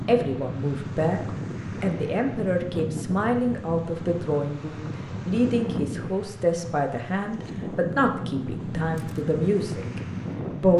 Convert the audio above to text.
Everyone moved back, and the emperor came smiling out of the drawing room, leading his hostess by the hand, but not keeping time to the music. Both